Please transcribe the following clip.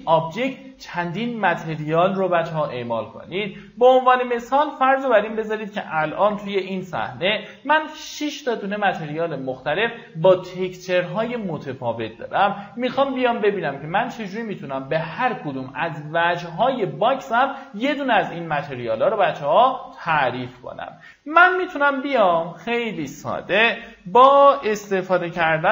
آبجکت چندین متریال رو بچه‌ها اعمال کنید. به عنوان مثال فرض رو بر این بذارید که الان توی این صحنه من 6 تا دونه متریال مختلف با تکسچرهای متفاوت دارم. میخوام بیام ببینم که من چجوری میتونم به هر کدوم از وجه‌های باکسم یه دونه از این متریال‌ها رو بچه‌ها تعریف کنم. من میتونم بیام خیلی ساده با استفاده کردن